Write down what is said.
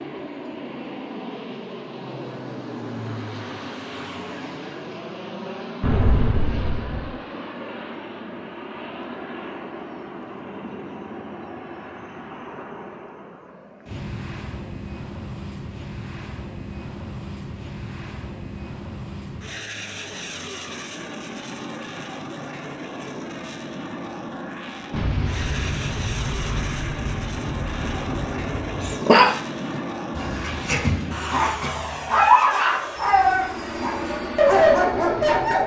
(no speech)